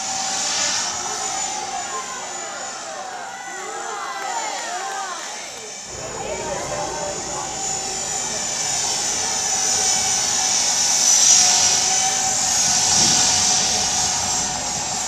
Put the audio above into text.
(no speech)